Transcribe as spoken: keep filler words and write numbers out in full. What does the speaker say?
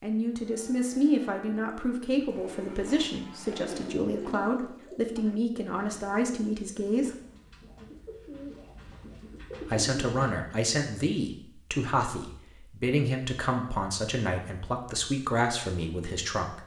And you to dismiss me if I do not prove capable for the position, suggested Julia Cloud, lifting meek and honest eyes to meet his gaze. I sent a runner, I sent thee, to Hathi, bidding him to come upon such a night and pluck the sweet grass for me with his trunk.